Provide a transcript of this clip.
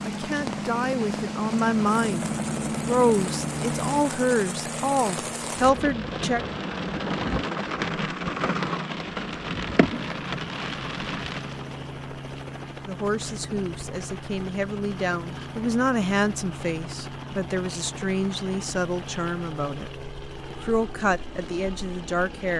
I can't die with it on my mind. Rose, it's all hers, all. Telford, check. The horse's hoofs as they came heavily down. It was not a handsome face, but there was a strangely subtle charm about it. The cruel cut at the edge of the dark hair